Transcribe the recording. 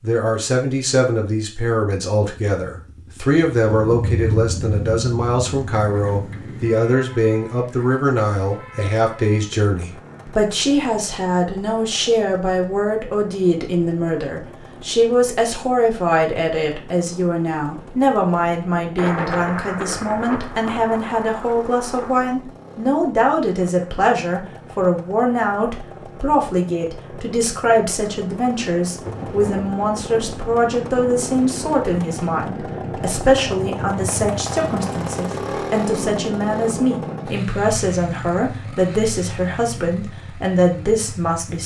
There are 77 of these pyramids altogether. 3 of them are located less than a dozen miles from Cairo, the others being up the River Nile, a half-day's journey. But she has had no share by word or deed in the murder. She was as horrified at it as you are now. Never mind my being drunk at this moment and having had a whole glass of wine. No doubt it is a pleasure for a worn-out profligate to describe such adventures with a monstrous project of the same sort in his mind, especially under such circumstances, and to such a man as me. Impresses on her that this is her husband and that this must be